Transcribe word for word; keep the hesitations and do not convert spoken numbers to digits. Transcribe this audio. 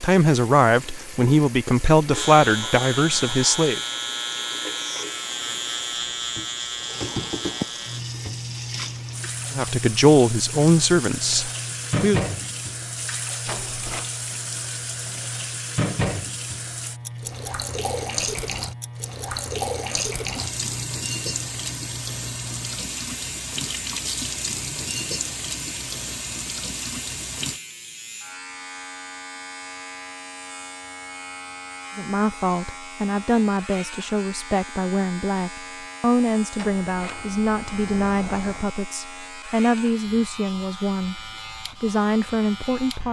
Time has arrived when he will be compelled to flatter divers of his slaves. Have to cajole his own servants. It's my fault, and I've done my best to show respect by wearing black. Own ends to bring about is not to be denied by her puppets, and of these Lucian was one, designed for an important part.